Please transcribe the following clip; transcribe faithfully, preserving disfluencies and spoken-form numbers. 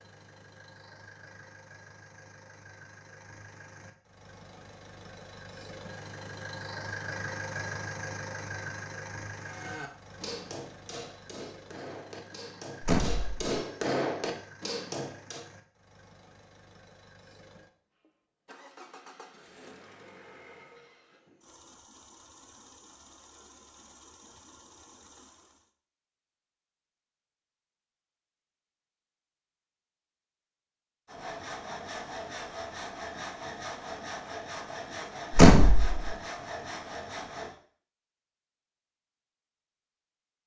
(no speech)